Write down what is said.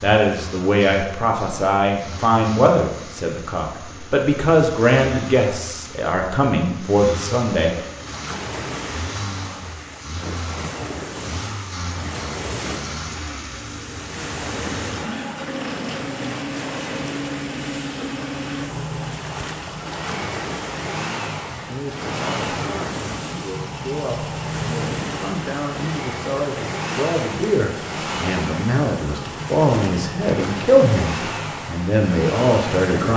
"That is the way I prophesy fine weather," said the Cock. "But because grand guests are coming for the Sunday, down into the cellar to grab a beer, and the mallet was to fall on his head and kill him. And then they all started crying.